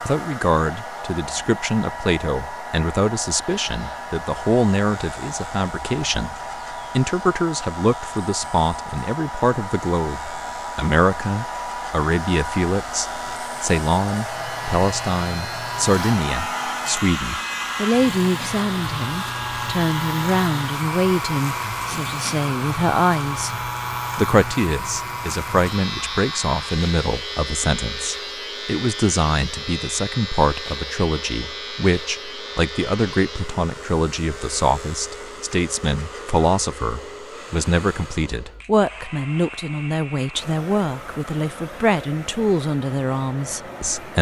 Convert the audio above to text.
Without regard to the description of Plato, and without a suspicion that the whole narrative is a fabrication, interpreters have looked for the spot in every part of the globe: America, Arabia Felix, Ceylon, Palestine, Sardinia, Sweden. The lady examined him, turned him round and weighed him, so to say, with her eyes. The Critias is a fragment which breaks off in the middle of a sentence. It was designed to be the second part of a trilogy, which, like the other great Platonic trilogy of the sophist, statesman, philosopher, was never completed. Workmen looked in on their way to their work with a loaf of bread and tools under their arms.